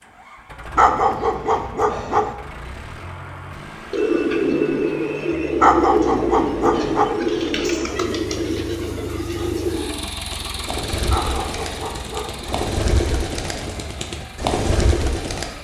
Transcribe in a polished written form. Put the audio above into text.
(no speech)